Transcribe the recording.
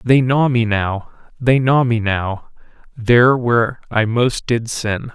They gnaw me now, they gnaw me now, there where I most did sin.